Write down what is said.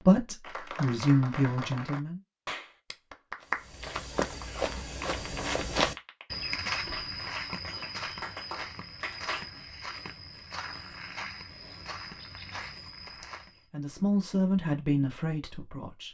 But, resumed the old gentleman, and the small servant had been afraid to approach.